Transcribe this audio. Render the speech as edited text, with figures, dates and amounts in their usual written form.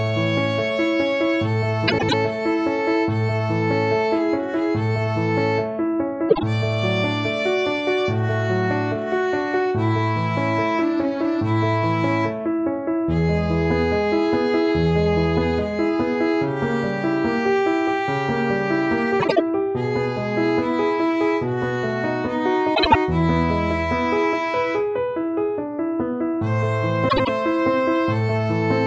(no speech)